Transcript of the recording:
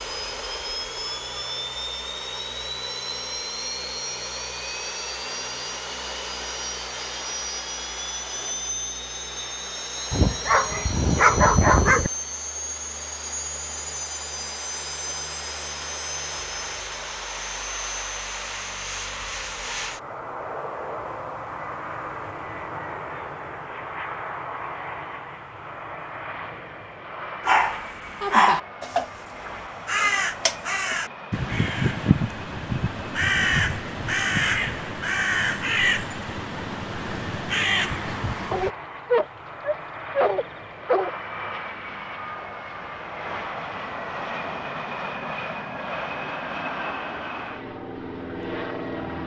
(no speech)